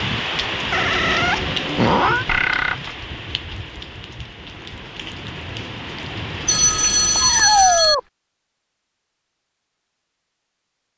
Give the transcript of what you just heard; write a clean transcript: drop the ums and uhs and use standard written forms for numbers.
(no speech)